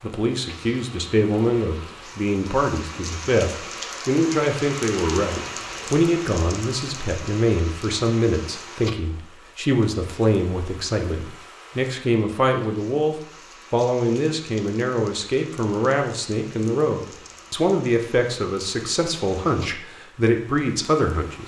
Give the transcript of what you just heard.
The police accused the stablemen of being parties to the theft, in which I think they were right. When he had gone, Mrs. Pett remained for some minutes, thinking. She was aflame with excitement. Next came a fight with a wolf. Following this came a narrow escape from a rattlesnake in the road. It's one of the effects of a successful hunch that it breeds other hunches.